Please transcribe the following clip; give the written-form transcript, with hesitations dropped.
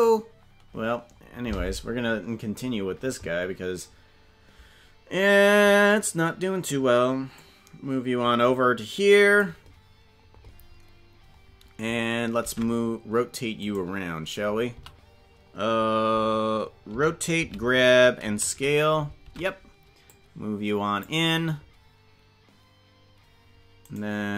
Well, anyways, we're gonna continue with this guy because it's not doing too well. Move you on over to here. And let's rotate you around, shall we? Rotate, grab, and scale. Yep. Move you on in. And then